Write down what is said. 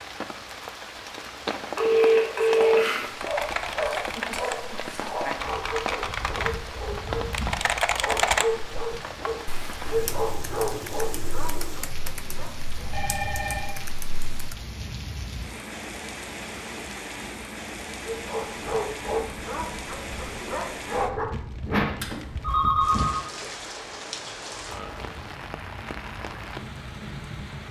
(no speech)